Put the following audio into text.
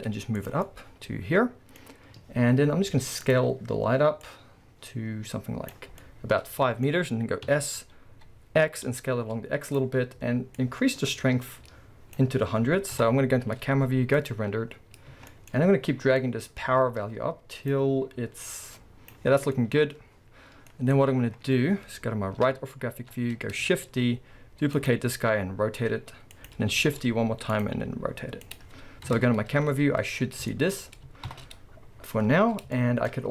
and just move it up to here. And then I'm just going to scale the light up to something like about 5 meters, and then go S, X, and scale it along the X a little bit, and increase the strength into the hundreds. So I'm going to go into my camera view, go to rendered, and I'm going to keep dragging this power value up till it's, yeah, that's looking good. And then what I'm going to do is go to my right orthographic view, go Shift D, duplicate this guy and rotate it, and then Shift D one more time and then rotate it. So I go to my camera view, I should see this for now, and I could